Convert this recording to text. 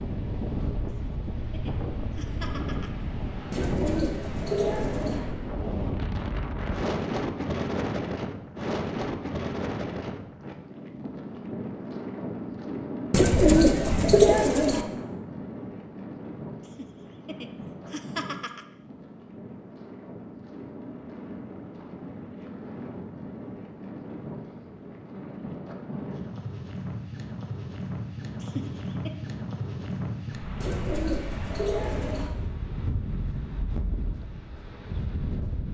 (no speech)